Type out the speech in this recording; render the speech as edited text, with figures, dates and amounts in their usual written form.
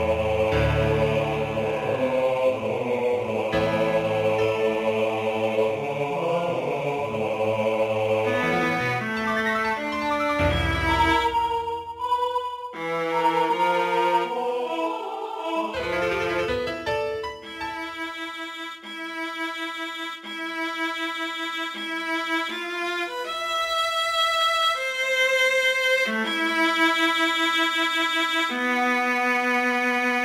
(no speech)